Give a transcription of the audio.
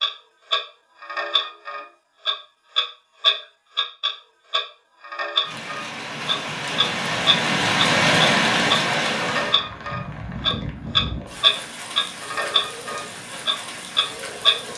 (no speech)